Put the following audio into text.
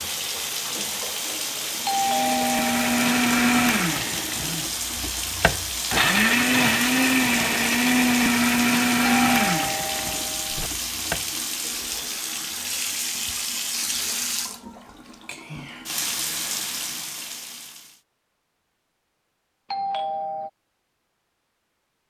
(no speech)